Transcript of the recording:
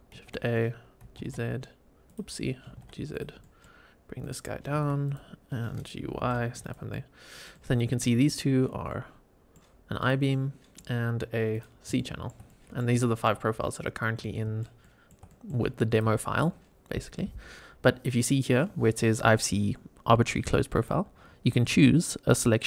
Shift A, GZ, oopsie, GZ. Bring this guy down, and GUI, snap him there. So then you can see these two are an I-beam and a C channel. And these are the 5 profiles that are currently in with the demo file, basically. But if you see here where it says IFC arbitrary closed profile, you can choose a selection